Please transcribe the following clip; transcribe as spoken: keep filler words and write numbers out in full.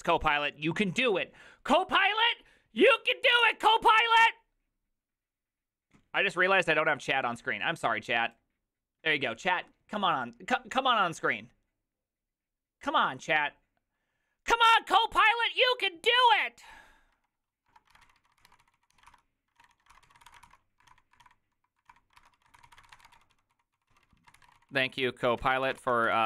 Copilot, you can do it. Copilot, you can do it, Copilot! I just realized I don't have chat on screen. I'm sorry, chat. There you go, chat. Come on on. C come on on screen. Come on, chat. Come on, Copilot, you can do it! Thank you, Copilot, for... Uh